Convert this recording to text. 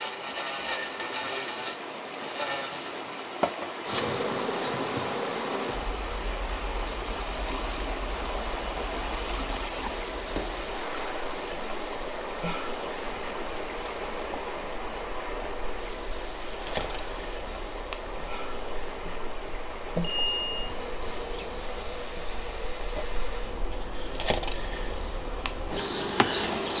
(no speech)